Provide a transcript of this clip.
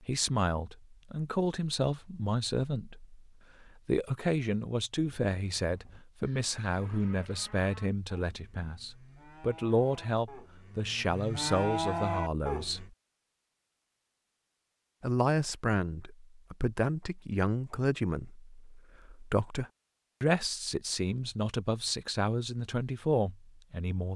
He smiled, and called himself my servant. The occasion was too fair, he said, for Miss Howe, who never spared him, to let it pass. But Lord help the shallow souls of the Harlows. Elias Brand, a pedantic young clergyman. Doctor. Rests, it seems, not above 6 hours in the 24, any more